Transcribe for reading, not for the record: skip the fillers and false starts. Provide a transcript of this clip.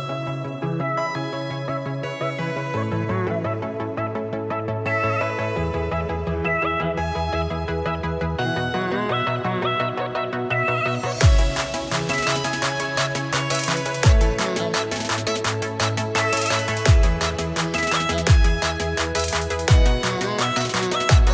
(no speech)